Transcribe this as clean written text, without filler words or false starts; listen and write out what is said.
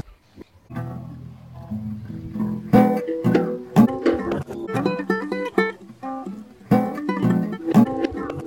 (no speech)